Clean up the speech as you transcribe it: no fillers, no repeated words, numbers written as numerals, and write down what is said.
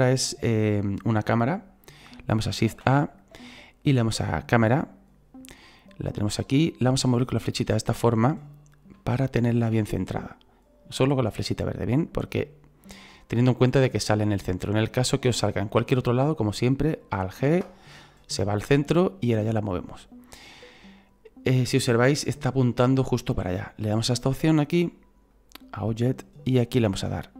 es una cámara. Le damos a Shift A y le damos a cámara. La tenemos aquí. La vamos a mover con la flechita de esta forma para tenerla bien centrada. Solo con la flechita verde, ¿bien? Porque teniendo en cuenta de que sale en el centro. En el caso que os salga en cualquier otro lado, como siempre, al G, se va al centro y ahora ya la movemos. Si observáis, está apuntando justo para allá. Le damos a esta opción aquí, a Object, y aquí le vamos a dar